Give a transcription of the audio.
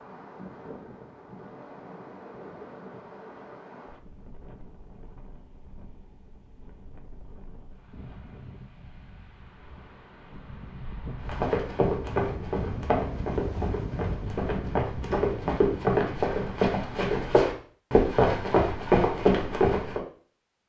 (no speech)